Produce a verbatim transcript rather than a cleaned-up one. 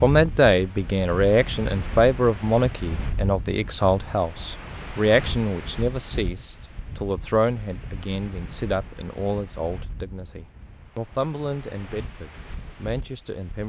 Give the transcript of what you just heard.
From that day began a reaction in favour of monarchy and of the exiled house, reaction which never ceased till the throne had again been set up in all its old dignity. Northumberland and Bedford, Manchester and Pembrokeshire